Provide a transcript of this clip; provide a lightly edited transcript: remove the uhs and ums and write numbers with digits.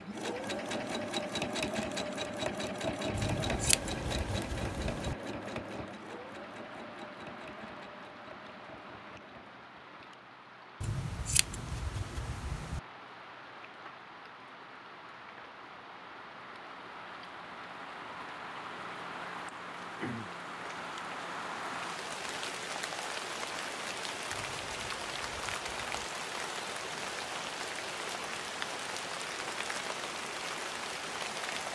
(no speech)